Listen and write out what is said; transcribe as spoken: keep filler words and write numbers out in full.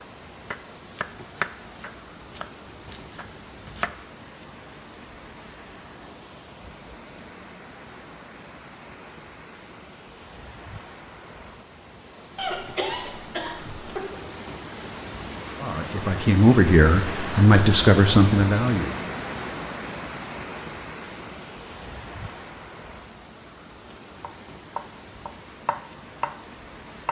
If I came over here, I might discover something of value.